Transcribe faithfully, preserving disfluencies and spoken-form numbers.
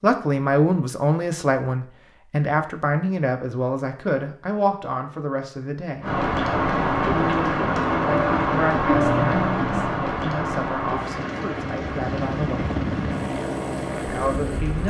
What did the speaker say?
Luckily, my wound was only a slight one, and after binding it up as well as I could, I walked on for the rest of the day. My supper off some fruits I gathered on the way. However, the feeding